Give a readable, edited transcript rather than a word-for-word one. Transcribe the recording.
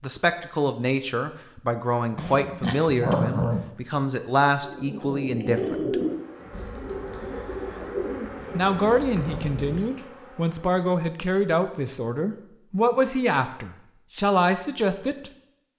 The spectacle of nature, by growing quite familiar to him, becomes at last equally indifferent. Now, Guardian, he continued, when Spargo had carried out this order, what was he after? Shall I suggest it?